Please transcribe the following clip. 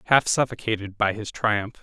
half suffocated by his triumph.